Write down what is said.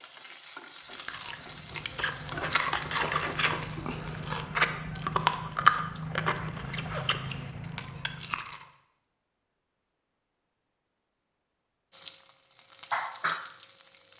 (no speech)